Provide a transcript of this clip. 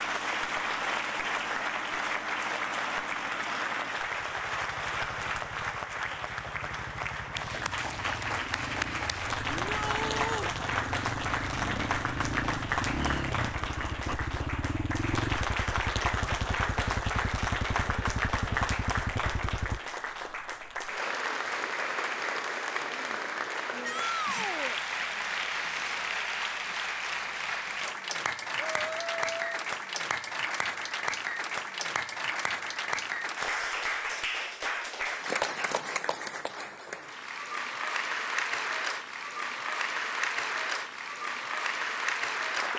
(no speech)